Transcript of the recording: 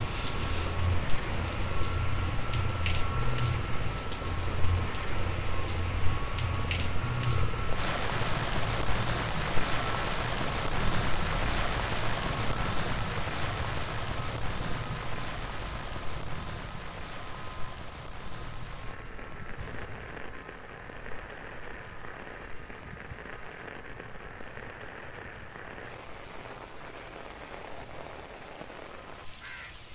(no speech)